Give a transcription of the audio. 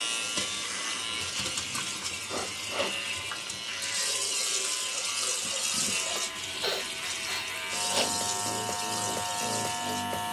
(no speech)